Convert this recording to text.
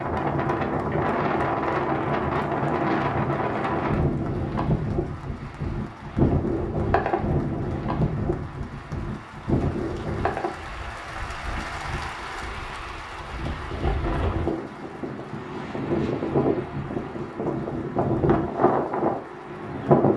(no speech)